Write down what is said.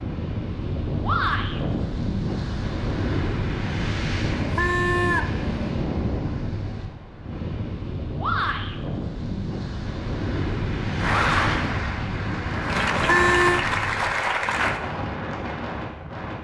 (no speech)